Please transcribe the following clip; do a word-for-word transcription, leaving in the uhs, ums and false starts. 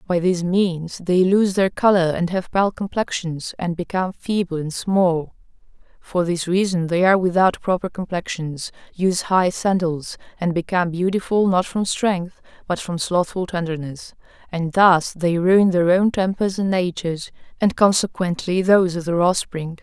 By this means, they lose their color and have pale complexions and become feeble and small. For this reason, they are without proper complexions, use high sandals, and become beautiful not from strength, but from slothful tenderness. And thus they ruin their own tempers and natures, and consequently those of their offspring.